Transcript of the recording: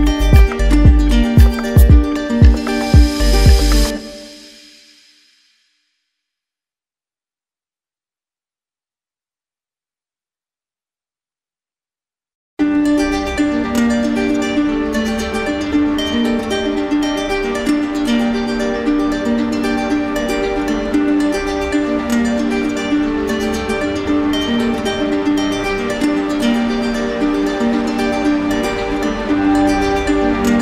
(no speech)